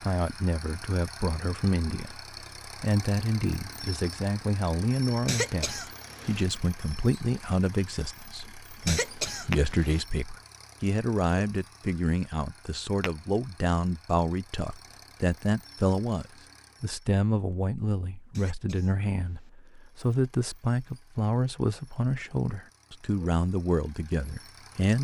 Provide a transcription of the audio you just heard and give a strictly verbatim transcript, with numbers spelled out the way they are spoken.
I ought never to have brought her from India. And that indeed is exactly how Leonora went down. She just went completely out of existence. Like yesterday's paper. He had arrived at figuring out the sort of low-down Bowery tough that that fellow was. The stem of a white lily rested in her hand, so that the spike of flowers was upon her shoulder. To round the world together, and